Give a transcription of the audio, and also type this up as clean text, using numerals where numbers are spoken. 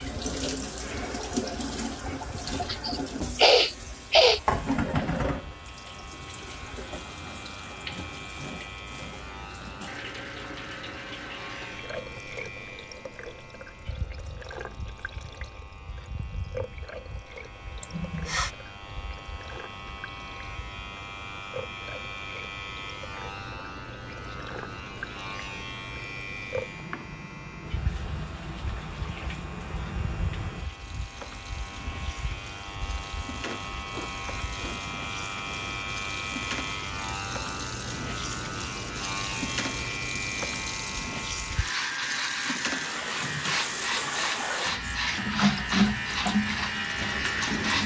(no speech)